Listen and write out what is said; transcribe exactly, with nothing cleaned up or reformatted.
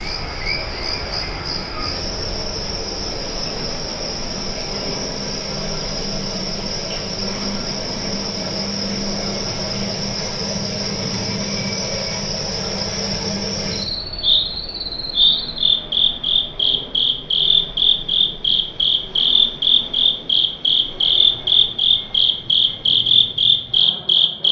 (no speech)